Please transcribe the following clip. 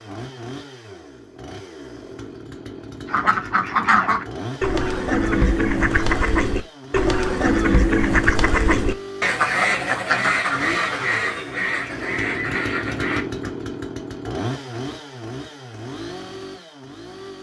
(no speech)